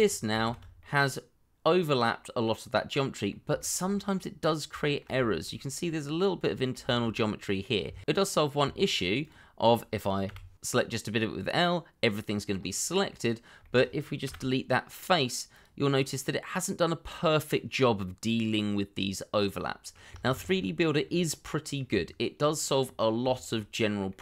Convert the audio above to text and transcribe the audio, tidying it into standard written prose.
This now has overlapped a lot of that geometry, but sometimes it does create errors. You can see there's a little bit of internal geometry here. It does solve one issue of if I select just a bit of it with L, everything's going to be selected, but if we just delete that face, you'll notice that it hasn't done a perfect job of dealing with these overlaps. Now 3D Builder is pretty good. It does solve a lot of general